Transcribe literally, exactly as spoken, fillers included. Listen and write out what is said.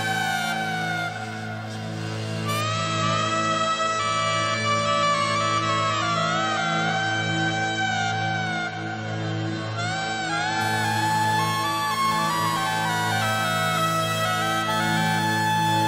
(no speech)